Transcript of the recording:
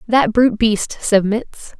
That brute beast submits.